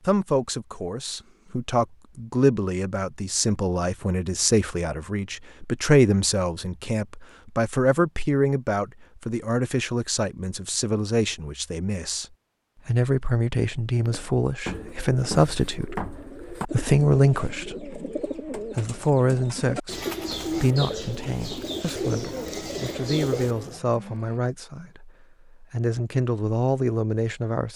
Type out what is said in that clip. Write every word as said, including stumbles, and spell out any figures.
Some folks, of course, who talk glibly about the simple life when it is safely out of reach, betray themselves in camp by forever peering about for the artificial excitements of civilization which they miss. And every permutation deems foolish, if in the substitute, the thing relinquished, as the four is in six, be not contained. This splendour, which to thee reveals itself on my right side, and is enkindled with all the illumination of our